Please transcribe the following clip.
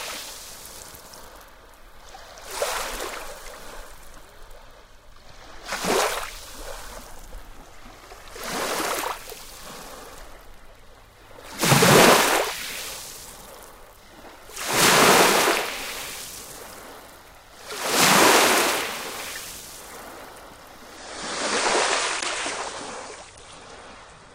(no speech)